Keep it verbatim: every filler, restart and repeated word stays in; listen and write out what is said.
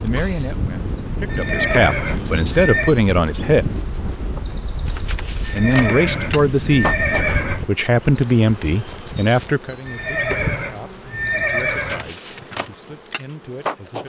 The marionette went, picked up his cap, but instead of putting it on his head, and then raced toward the sea, which happened to be empty, and after cutting a big hole at the top and two at the sides, he slipped into it as if